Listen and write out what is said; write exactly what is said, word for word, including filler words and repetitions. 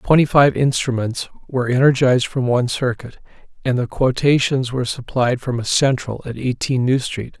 twenty-five instruments were energized from one circuit, and the quotations were supplied from a central at eighteen New Street,